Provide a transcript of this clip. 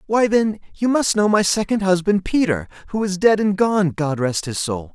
Why then, you must know my second husband Peter, who is dead and gone, God rest his soul.